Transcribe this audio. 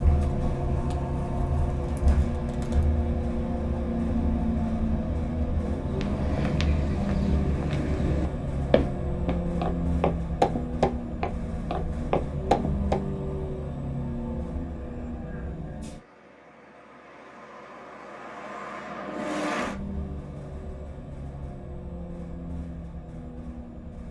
(no speech)